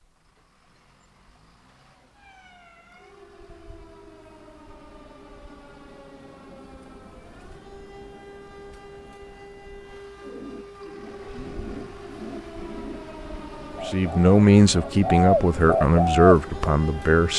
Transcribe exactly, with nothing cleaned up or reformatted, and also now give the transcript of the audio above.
Received no means of keeping up with her unobserved upon the bare